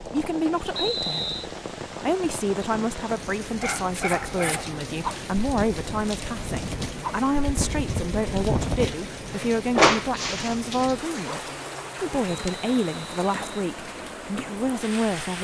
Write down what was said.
You can be not acquainted. I only see that I must have a brief and decisive exploration with you, and moreover time is passing, and I am in straits and don't know what to do if you are going to neglect the terms of our agreement. The boy has been ailing for the last week, and gets worse and worse every